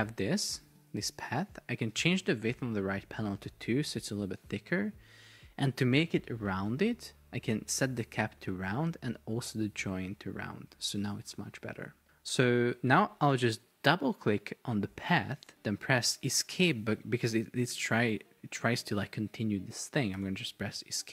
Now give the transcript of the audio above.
have this path. I can change the width on the right panel to 2, so it's a little bit thicker. And to make it rounded, I can set the cap to round and also the join to round. So now it's much better. So now I'll just double click on the path, then press escape, but because it tries to like continue this thing, I'm going to just press escape.